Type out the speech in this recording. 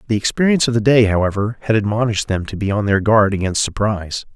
The experience of the day, however, had admonished them to be on their guard against surprise.